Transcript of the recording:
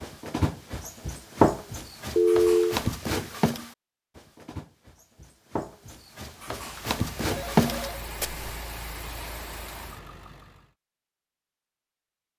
(no speech)